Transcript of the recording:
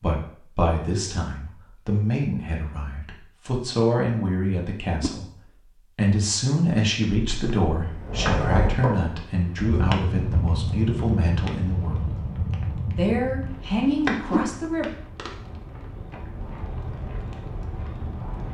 But by this time the maiden had arrived, footsore and weary, at the castle, and as soon as she reached the door, she cracked her nut and drew out of it the most beautiful mantle in the world. There, hanging across the river,